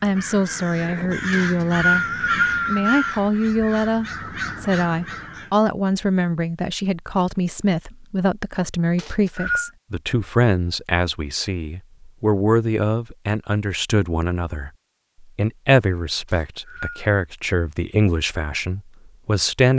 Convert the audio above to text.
"I am so sorry I hurt you, Yoletta." "May I call you Yoletta?" said I, all at once remembering that she had called me Smith without the customary prefix. The two friends, as we see, were worthy of and understood one another. In every respect, a caricature of the English fashion was standing